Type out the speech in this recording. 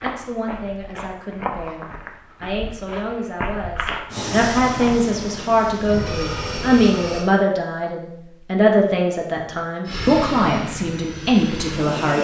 That's the one thing as I couldn't bear. I ain't so young as I was, and I've had things as was hard to go through. I mean when your mother died and other things at that time. Your client seemed in any particular hurry